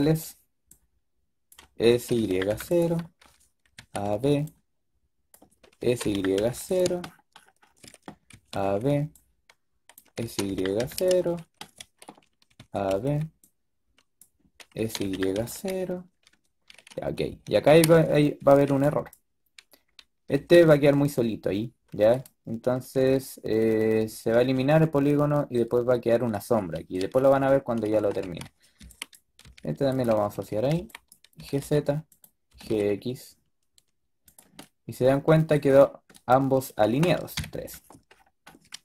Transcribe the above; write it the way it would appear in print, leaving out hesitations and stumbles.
SY0, AB, SY0, AB, SY0, AB, SY0. Ok, y acá va a haber un error. Este va a quedar muy solito ahí, ¿ya? Entonces se va a eliminar el polígono y después va a quedar una sombra aquí. Después lo van a ver cuando ya lo termine. Este también lo vamos a asociar ahí. GZ, GX. Y se dan cuenta quedó ambos alineados. 3.